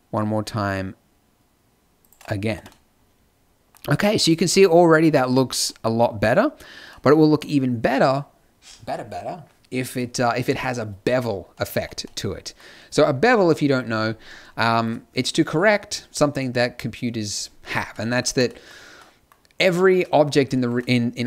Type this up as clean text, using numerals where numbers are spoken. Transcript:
one more time again. Okay, so you can see already that looks a lot better, but it will look even better if it has a bevel effect to it. So a bevel, if you don't know, it's to correct something that computers have, and that's that every object in